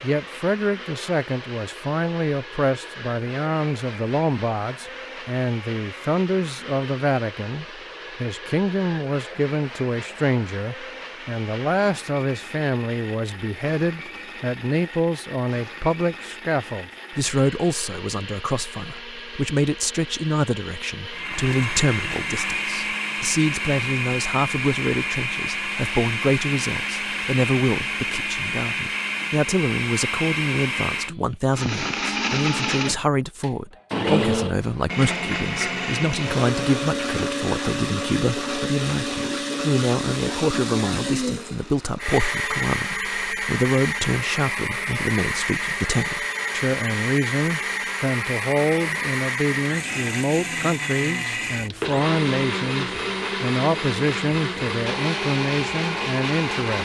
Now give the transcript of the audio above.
Yet Frederick II was finally oppressed by the arms of the Lombards and the thunders of the Vatican. His kingdom was given to a stranger, and the last of his family was beheaded at Naples on a public scaffold. This road also was under a crossfire, which made it stretch in either direction to an interminable distance. The seeds planted in those half-obliterated trenches have borne greater results than ever will the kitchen garden. The artillery was accordingly advanced 1,000 yards, and the infantry was hurried forward. Paul Casanova, like most Cubans, was not inclined to give much credit for what they did in Cuba to the Americans, who were now only a quarter of a mile distant from the built-up portion of Coamo, where the road turned sharply into the main street of the temple. And reason than to hold in obedience remote countries and foreign nations in opposition to their inclination and interest.